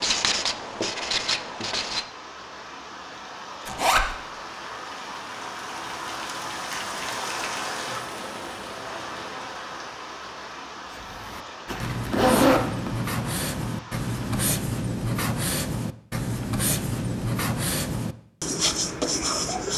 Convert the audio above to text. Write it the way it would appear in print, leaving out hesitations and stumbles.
(no speech)